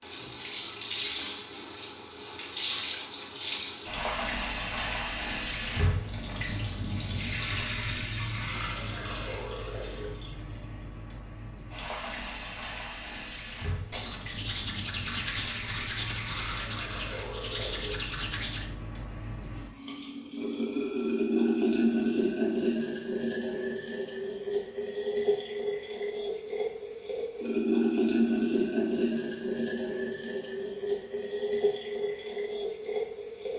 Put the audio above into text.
(no speech)